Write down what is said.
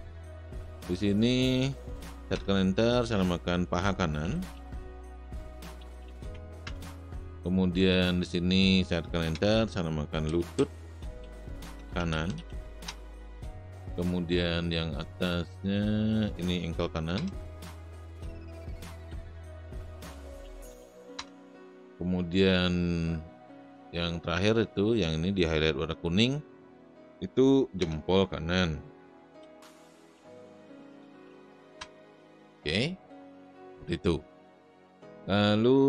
Di sini set kalender saya namakan paha kanan. Kemudian di sini set kalender saya namakan lutut kanan. Kemudian yang atasnya ini engkel kanan. Kemudian yang terakhir itu yang ini di highlight warna kuning itu jempol kanan. Oke, itu. Lalu